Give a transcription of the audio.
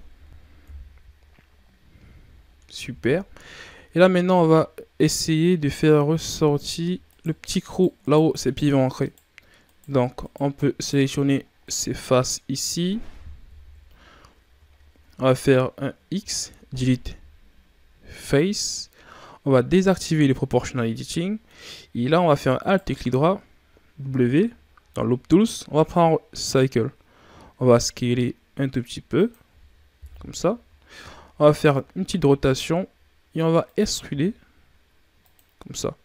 Super. Et là maintenant on va essayer de faire ressortir le petit crew là où ces pieds vont entrer. Donc on peut sélectionner ces faces ici. On va faire un X, delete face. On va désactiver le proportional editing. Et là on va faire un Alt et clic droit, W, dans Loop Tools. On va prendre Cycle. On va scaler un tout petit peu, comme ça. On va faire une petite rotation et on va extruder, comme ça.